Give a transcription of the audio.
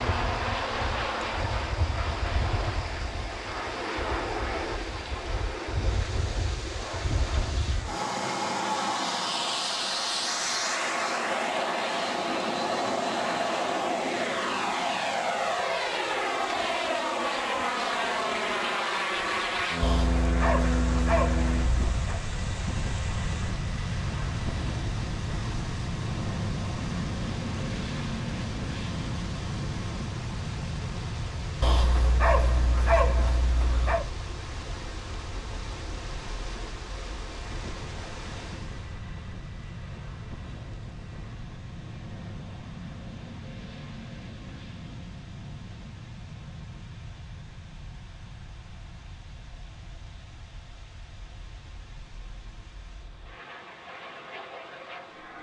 (no speech)